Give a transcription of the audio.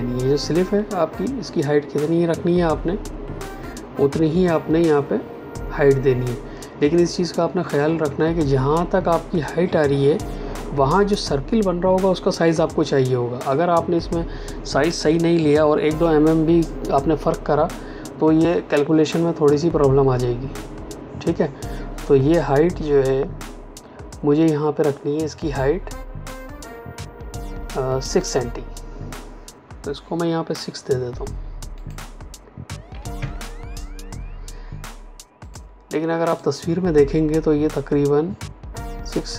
ये जो स्लिप है आपकी, इसकी हाइट कितनी रखनी है आपने, उतनी ही आपने यहाँ पे हाइट देनी है। लेकिन इस चीज़ का आपने ख्याल रखना है कि जहाँ तक आपकी हाइट आ रही है वहाँ जो सर्किल बन रहा होगा उसका साइज़ आपको चाहिए होगा। अगर आपने इसमें साइज़ सही नहीं लिया और 1-2 mm भी आपने फ़र्क करा तो ये कैलकुलेशन में थोड़ी सी प्रॉब्लम आ जाएगी। ठीक है, तो ये हाइट जो है मुझे यहाँ पे रखनी है, इसकी हाइट 6 सेंटी। तो इसको मैं यहाँ पे 6 दे देता हूँ। लेकिन अगर आप तस्वीर में देखेंगे तो ये तकरीबन 6